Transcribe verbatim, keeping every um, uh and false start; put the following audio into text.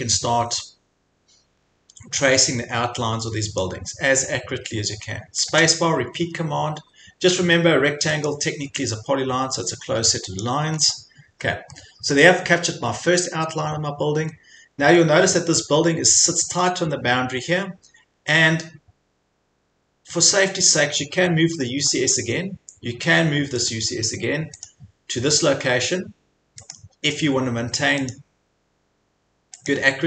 can start tracing the outlines of these buildings as accurately as you can. Spacebar, repeat command. Just remember, a rectangle technically is a polyline, so it's a closed set of lines. Okay, so there I've captured my first outline of my building. Now you'll notice that this building is, sits tight on the boundary here, and for safety's sake, you can move the U C S again. You can move this U C S again to this location if you want to maintain good accuracy.